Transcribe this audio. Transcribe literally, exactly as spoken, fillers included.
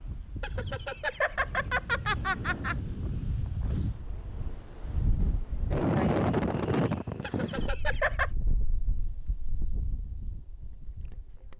(no speech)